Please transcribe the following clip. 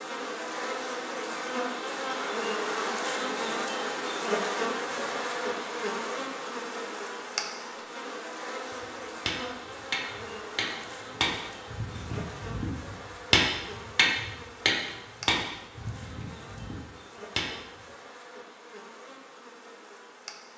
(no speech)